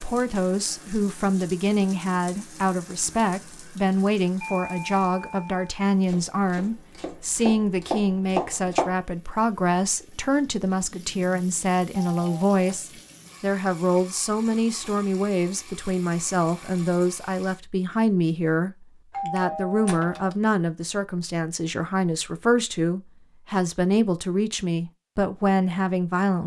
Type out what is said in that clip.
Porthos, who from the beginning had, out of respect, been waiting for a jog of D'Artagnan's arm, seeing the king make such rapid progress, turned to the musketeer and said in a low voice, "There have rolled so many stormy waves between myself and those I left behind me here, that the rumor of none of the circumstances your highness refers to has been able to reach me. But when, having violently